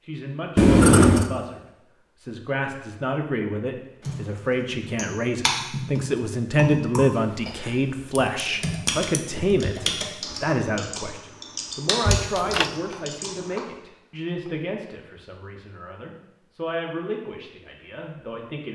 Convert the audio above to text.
She's in much trouble with the buzzard. Says Grass does not agree with it, is afraid she can't raise it, thinks it was intended to live on decayed flesh. If I could tame it, that is out of the question. The more I try, the worse I seem to make it. She's against it for some reason or other, so I have relinquished the idea, though I think it